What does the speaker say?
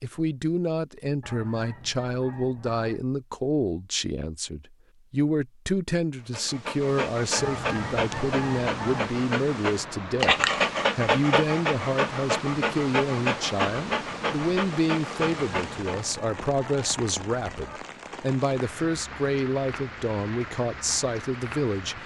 "If we do not enter, my child will die in the cold," she answered. "You were too tender to secure our safety by putting that would-be murderess to death. Have you then the heart, husband, to kill your own child?" The wind being favorable to us, our progress was rapid, and by the first gray light of dawn we caught sight of the village,